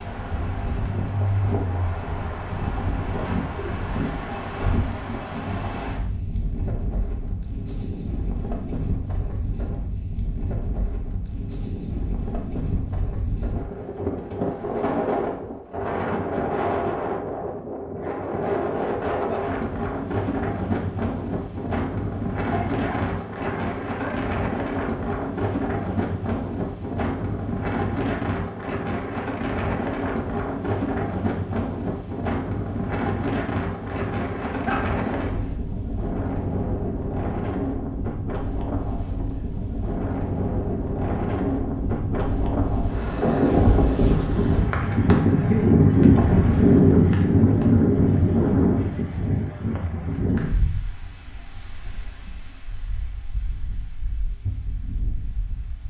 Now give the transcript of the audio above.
(no speech)